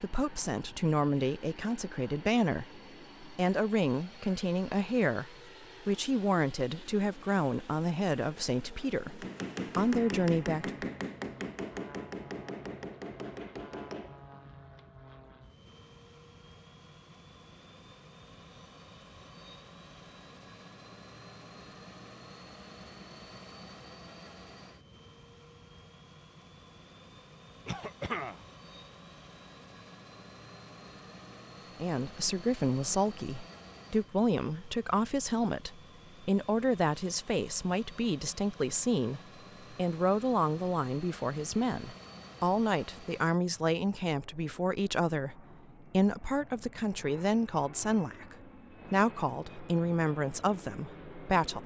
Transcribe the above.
the Pope sent to Normandy a consecrated banner, and a ring containing a hair, which he warranted to have grown on the head of St. Peter. On their journey back to and Sir Griffin was sulky. Duke William took off his helmet, in order that his face might be distinctly seen, and rode along the line before his men. All night the armies lay encamped before each other, in a part of the country then called Senlac, now called, in remembrance of them, Battle.